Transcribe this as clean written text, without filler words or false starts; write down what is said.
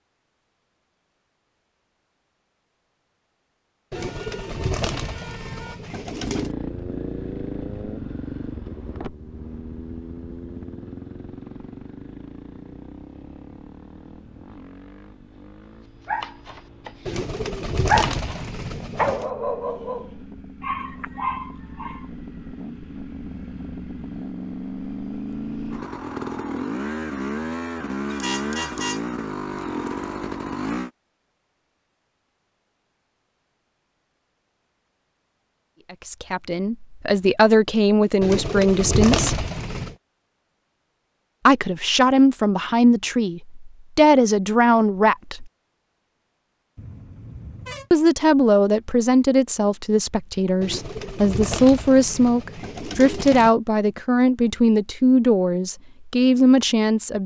Ex-captain, as the other came within whispering distance. I could have shot him from behind the tree, dead as a drowned rat. It was the tableau that presented itself to the spectators, as the sulphurous smoke, drifted out by the current between the two doors, gave them a chance of